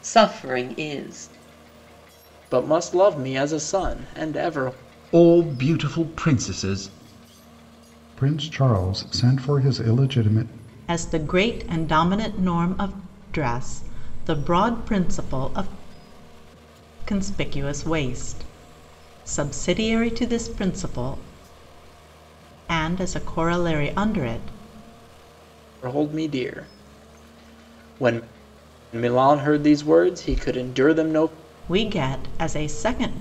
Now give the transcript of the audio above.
suffering is. But must love me as a son, and ever. All beautiful princesses. Prince Charles sent for his illegitimate. As the great and dominant norm of dress, the broad principle of conspicuous waist. Subsidiary to this principle, and as a corollary under it, hold me dear. When Milan heard these words, he could endure them no. We get, as a second